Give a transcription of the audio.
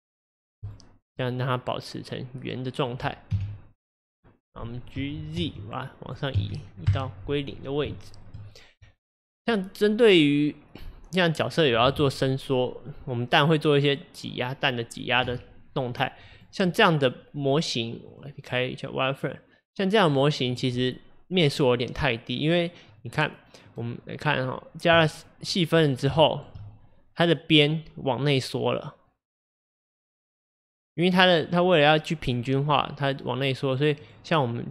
这样让它保持成圆的状态。我们 GZ 往上移到归零的位置。像针对于像角色有要做伸缩，我们当然会做一些挤压蛋的挤压的动态。像这样的模型，我来开一下 wireframe。像这样的模型其实面数有点太低，因为你看，我们来看哈，加了细分了之后，它的边往内缩了。因为它为了要去平均化，它往内缩，所以像我们